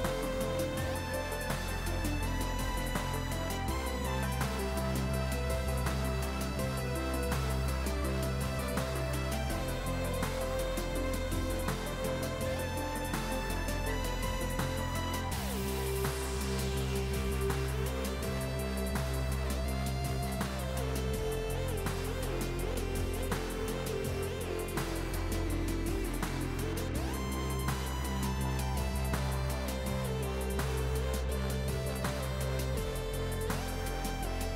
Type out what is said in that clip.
(no speech)